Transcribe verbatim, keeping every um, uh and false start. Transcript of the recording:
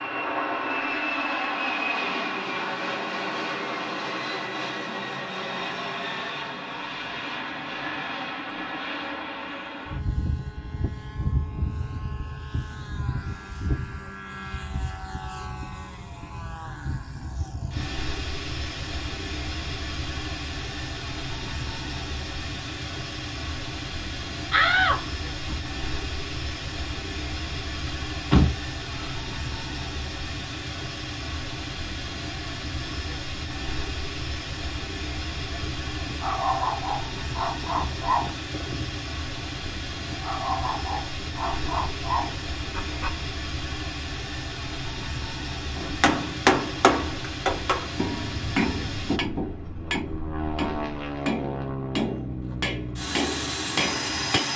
(no speech)